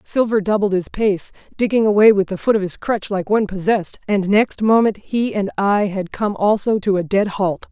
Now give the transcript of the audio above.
Silver doubled his pace, digging away with the foot of his crutch like one possessed, and next moment he and I had come also to a dead halt.